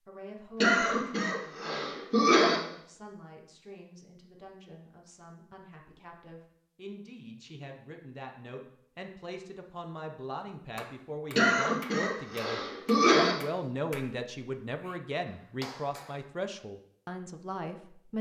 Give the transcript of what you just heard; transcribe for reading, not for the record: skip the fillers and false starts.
A ray of hope sunlight streams into the dungeon of some unhappy captive. Indeed, she had written that note and placed it upon my blotting pad before we had gone forth together, well knowing that she would never again recross my threshold. Signs of life